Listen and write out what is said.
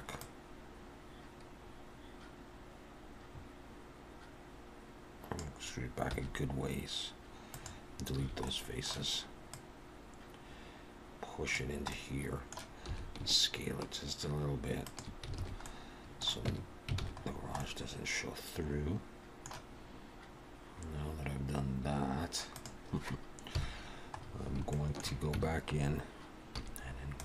Straight back in good ways. Delete those faces. Push it into here. And scale it just a little bit. So the garage doesn't show through. Now that I've done that, I'm going to go back in and